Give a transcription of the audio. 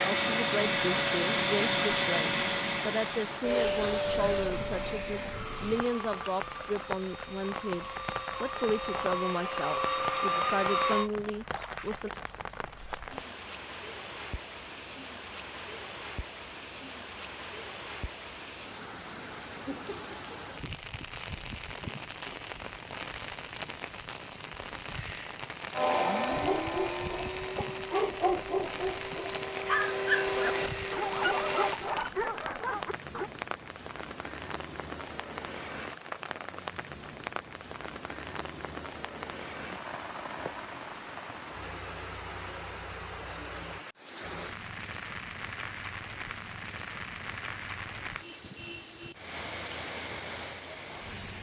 actually break this restraint so that as soon as one's shoulder touches it, millions of drops drip on one's head. What will it to trouble myself? He decided cunningly with an